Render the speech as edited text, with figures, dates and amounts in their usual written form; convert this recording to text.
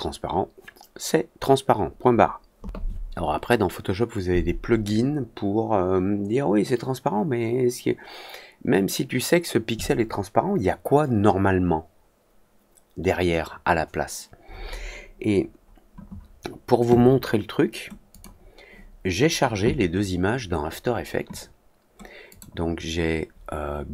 transparent, c'est transparent, point barre. Alors après, dans Photoshop, vous avez des plugins pour dire oui, c'est transparent, mais même si tu sais que ce pixel est transparent, il y a quoi normalement derrière à la place? Et pour vous montrer le truc, j'ai chargé les deux images dans After Effects. Donc j'ai